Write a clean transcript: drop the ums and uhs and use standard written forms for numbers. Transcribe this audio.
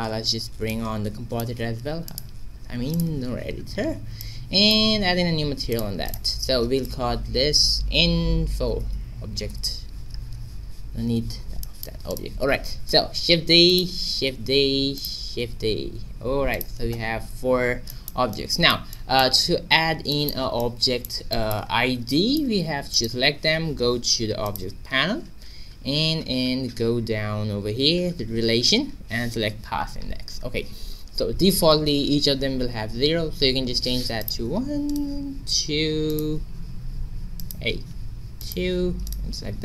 Let's just bring on the compositor as well. Our editor, and adding a new material on that. So we'll call this info object. No need of that object. Alright, so shift D. Alright, so we have 4 objects. Now to add in an object ID, we have to select them, go to the object panel, and go down over here to relation and select path index. Okay, so defaultly each of them will have 0, so you can just change that to 1, 2, 8, 2, and select